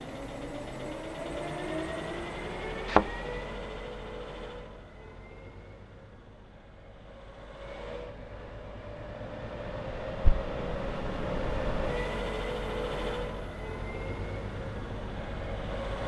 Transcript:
(no speech)